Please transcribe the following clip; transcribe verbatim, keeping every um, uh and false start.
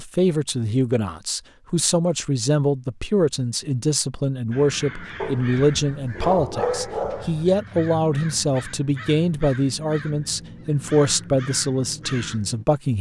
favor to the Huguenots, who so much resembled the Puritans in discipline and worship, in religion and politics, he yet allowed himself to be gained by these arguments enforced by the solicitations of Buckingham.